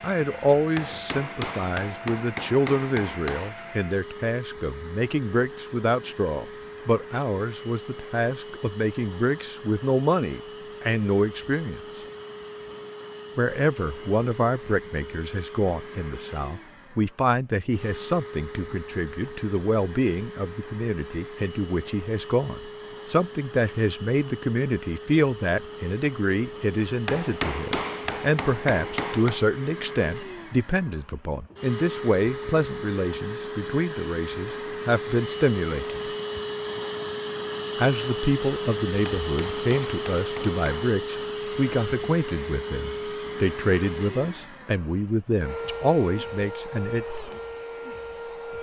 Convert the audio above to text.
I had always sympathized with the children of Israel in their task of making bricks without straw. But ours was the task of making bricks with no money and no experience. Wherever one of our brickmakers has gone in the South, we find that he has something to contribute to the well-being of the community into which he has gone. Something that has made the community feel that, in a degree, it is indebted to him, and perhaps, to a certain extent, dependent upon. In this way, pleasant relations between the races have been stimulated. As the people of the neighborhood came to us to buy bricks, we got acquainted with them. They traded with us, and we with them. It always makes an